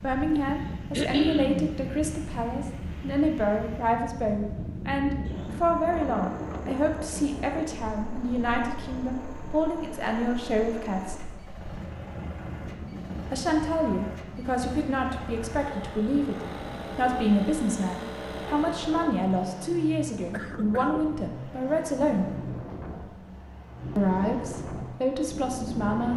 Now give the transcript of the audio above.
Birmingham has emulated the Crystal Palace and Edinburgh rivals both, and before very long I hope to see every town in the United Kingdom holding its annual show of cats. I shan't tell you, because you could not be expected to believe it, not being a businessman, how much money I lost 2 years ago in one winter by rats alone. Arrives, Lotus Blossom's mama